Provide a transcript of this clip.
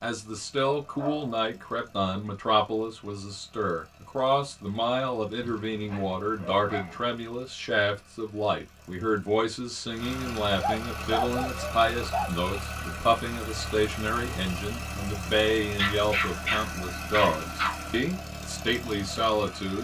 As the still, cool night crept on, Metropolis was astir. Across the mile of intervening water darted tremulous shafts of light. We heard voices singing and laughing, a fiddle in its highest notes, the puffing of a stationary engine, and the bay and yelp of countless dogs. Stately solitude